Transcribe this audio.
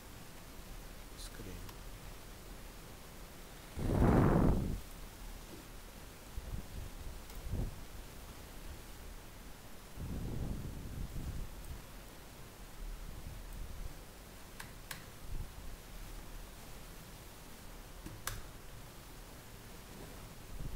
스크린.